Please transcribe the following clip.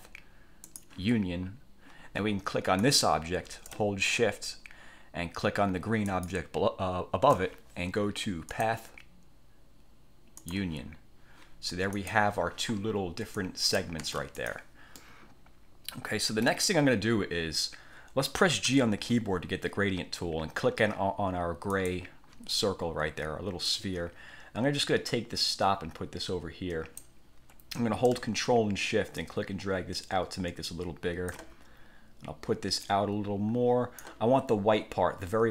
union. Then we can click on this object, hold shift, and click on the green object above it and go to path union. So there we have our two little different segments right there. Okay, so the next thing I'm going to do is let's press G on the keyboard to get the gradient tool and click on our gray circle right there, our little sphere. I'm just going to take this stop and put this over here. I'm going to hold Control and Shift and click and drag this out to make this a little bigger. I'll put this out a little more. I want the white part, the very